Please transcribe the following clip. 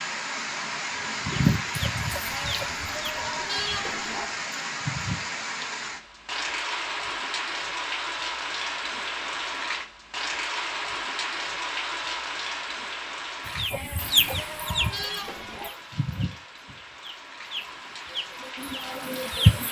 (no speech)